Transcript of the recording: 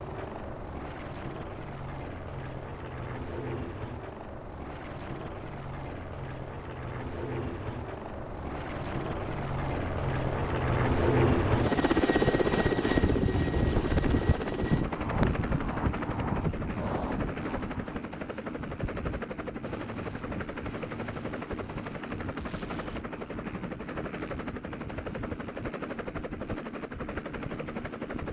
(no speech)